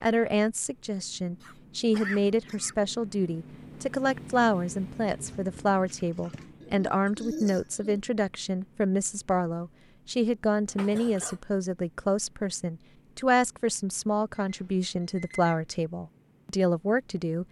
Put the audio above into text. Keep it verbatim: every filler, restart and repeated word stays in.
At her aunt's suggestion, she had made it her special duty to collect flowers and plants for the flower table, and armed with notes of introduction from Missus Barlow, she had gone to many a supposedly close person to ask for some small contribution to the flower table. A deal of work to do,